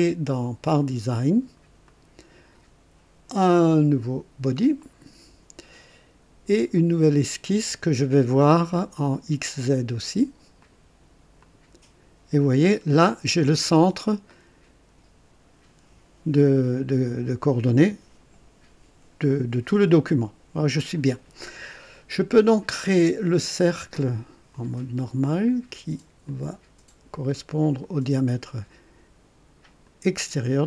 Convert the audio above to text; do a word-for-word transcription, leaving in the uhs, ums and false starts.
Et dans Part Design, un nouveau body et une nouvelle esquisse que je vais voir en X Z aussi. Et vous voyez, là, j'ai le centre de, de, de coordonnées de, de tout le document. Alors, je suis bien. Je peux donc créer le cercle en mode normal qui va correspondre au diamètre extérieur